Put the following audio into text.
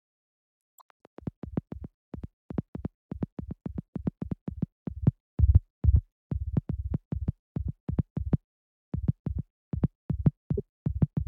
(no speech)